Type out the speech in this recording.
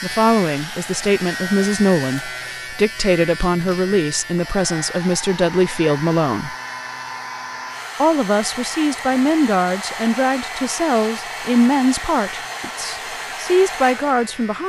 The following is the statement of Mrs. Nolan, dictated upon her release in the presence of Mr. Dudley Field Malone. All of us were seized by men guards and dragged to cells in men's parts. Seized by guards from behind